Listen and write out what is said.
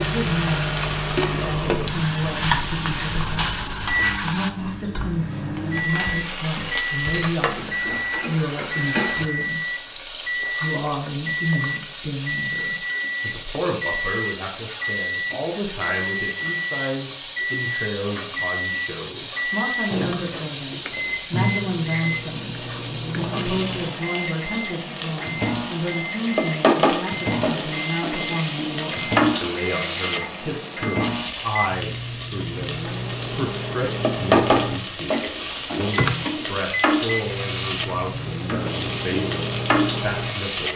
Porta buffer would have to stand all the time with its inside entrails on show. Mark on the underclothing, Magdalene Vanstone, is supposed to have joined or attempted to join, and were the same thing as the Magdalene now performing in New York. The way on her kiss her eyes through them, her stretched neck breast full in her blouse and face, fat nipple.